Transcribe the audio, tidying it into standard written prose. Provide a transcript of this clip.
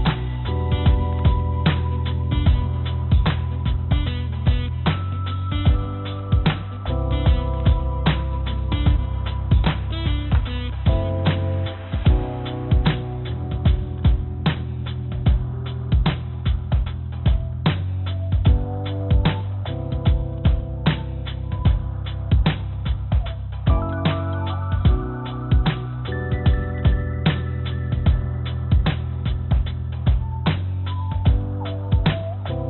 (no speech)